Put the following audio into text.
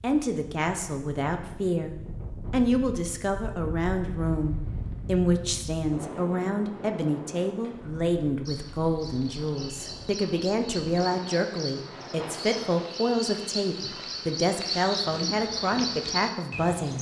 Enter the castle without fear, and you will discover a round room in which stands a round ebony table laden with gold and jewels. Picker began to reel out jerkily its fitful coils of tape. The desk telephone had a chronic attack of buzzing.